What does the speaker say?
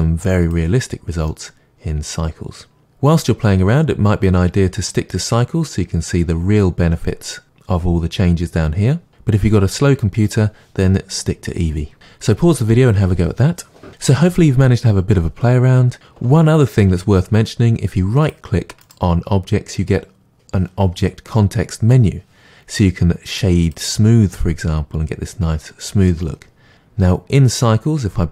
very realistic results in cycles. Whilst you're playing around, it might be an idea to stick to cycles so you can see the real benefits of all the changes down here. But if you've got a slow computer, then stick to Eevee. So pause the video and have a go at that. So hopefully you've managed to have a bit of a play around. One other thing that's worth mentioning, if you right click on objects, you get an object context menu. So you can shade smooth, for example, and get this nice smooth look. Now in cycles, if I